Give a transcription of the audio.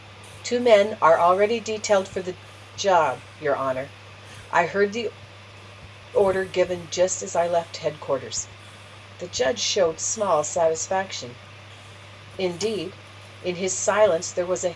2 men are already detailed for the job, Your Honor. I heard the order given just as I left headquarters." The judge showed small satisfaction. Indeed, in his silence there was a